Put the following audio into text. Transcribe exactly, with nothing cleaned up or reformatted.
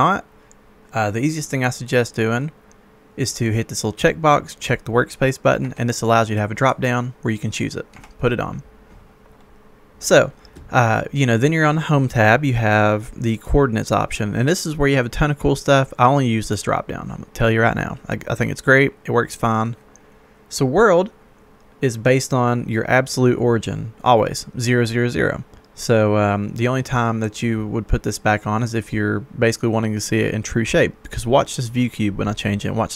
Alright, uh, the easiest thing I suggest doing is to hit this little checkbox, check the workspace button, and this allows you to have a drop down where you can choose it, put it on. So, uh, you know, then you're on the home tab, you have the coordinates option, and this is where you have a ton of cool stuff. I only use this drop down, I'm going to tell you right now. I, I think it's great, it works fine. So world is based on your absolute origin, always, zero, zero, zero. So um, the only time that you would put this back on is if you're basically wanting to see it in true shape. Because watch this view cube when I change it. Watch